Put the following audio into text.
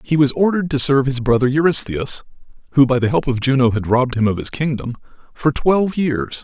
He was ordered to serve his brother Eurystheus, who by the help of Juno had robbed him of his kingdom, for 12 years.